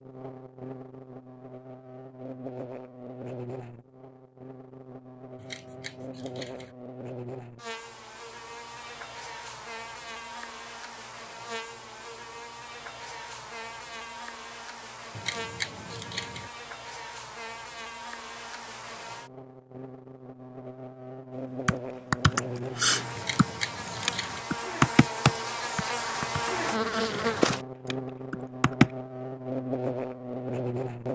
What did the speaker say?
(no speech)